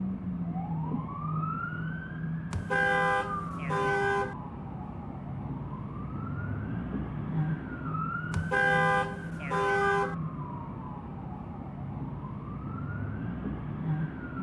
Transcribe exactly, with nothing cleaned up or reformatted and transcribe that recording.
(no speech)